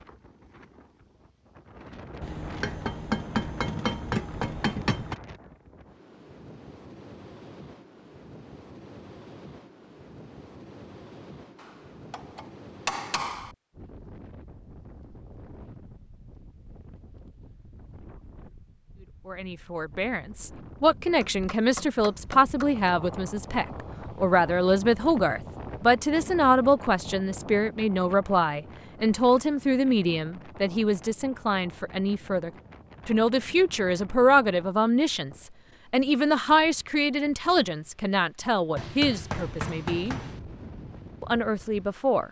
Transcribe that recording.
Or any forbearance. What connection can Mr. Phillips possibly have with Mrs. Peck, or rather Elizabeth Hogarth? But to this inaudible question the spirit made no reply, and told him through the medium that he was disinclined for any further. To know the future is a prerogative of omniscience, and even the highest created intelligence cannot tell what His purpose may be. Unearthly before.